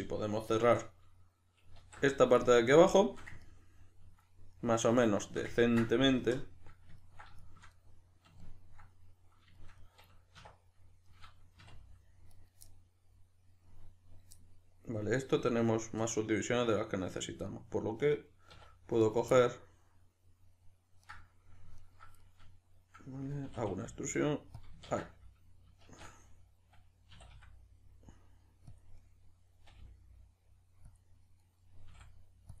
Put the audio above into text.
Y podemos cerrar esta parte de aquí abajo, más o menos decentemente. Vale, esto tenemos más subdivisiones de las que necesitamos, por lo que puedo coger, vale, hago una extrusión, ahí.